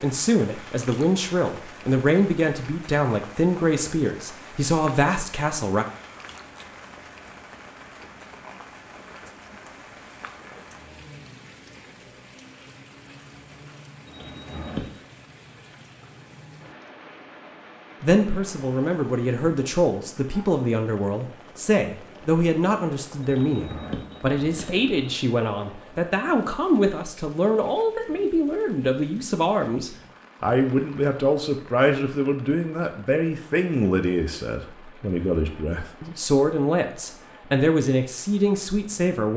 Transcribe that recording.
And soon, as the wind shrilled, and the rain began to beat down like thin gray spears, he saw a vast castle Then Perceval remembered what he had heard the Trolls, the people of the underworld, say, though he had not understood their meaning. "But it is fated," she went on, "that thou come with us to learn all that may be learned of the use of arms." "I wouldn't be at all surprised if they were doing that very thing," Lydia said, when he got his breath. Sword and lance, and there was an exceeding sweet savour